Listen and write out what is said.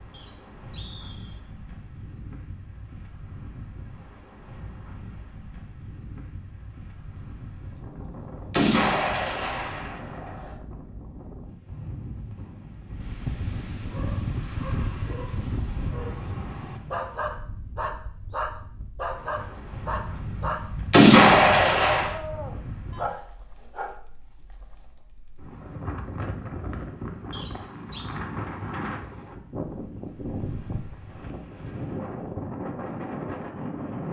(no speech)